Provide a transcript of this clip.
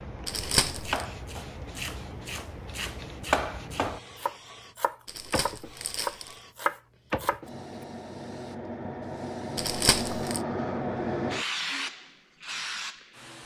(no speech)